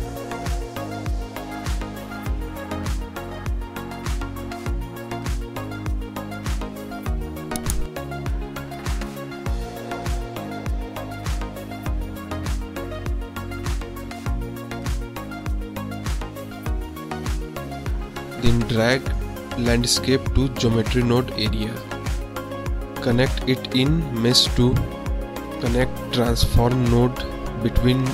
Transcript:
Then drag landscape to geometry node area. Connect it in mesh to connect transform node between